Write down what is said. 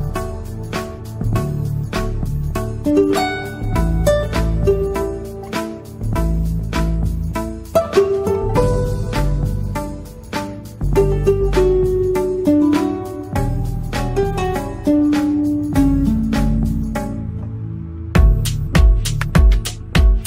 (no speech)